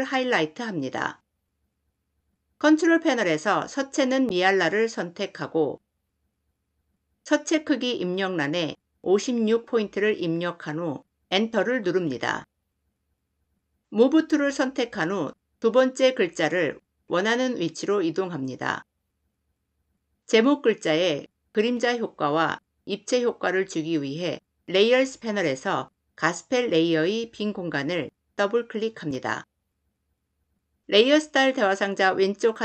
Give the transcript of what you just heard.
하이라이트합니다. 컨트롤 패널에서 서체는 미알라를 선택하고 서체 크기 입력란에 56포인트를 입력한 후 엔터를 누릅니다. 무브 툴을 선택한 후 두 번째 글자를 원하는 위치로 이동합니다. 제목 글자에 그림자 효과와 입체 효과를 주기 위해 레이어스 패널에서 가스펠 레이어의 빈 공간을 더블 클릭합니다. 레이어 스타일 대화상자 왼쪽